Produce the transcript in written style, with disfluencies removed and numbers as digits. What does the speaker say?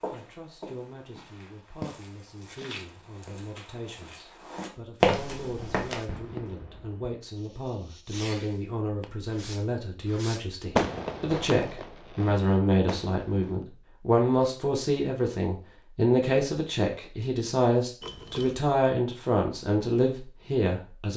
I trust your majesty will pardon this intrusion on her meditations, but a foreign lord has arrived from England, and waits in the parlour, demanding the honour of presenting a letter to your majesty. The cheque. Mazarin made a slight movement. One must foresee everything. In the case of a cheque, he desires to retire into France, and to live here as